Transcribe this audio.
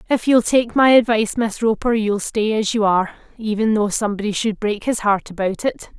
If you'll take my advice, Miss Roper, you'll stay as you are, even though somebody should break his heart about it.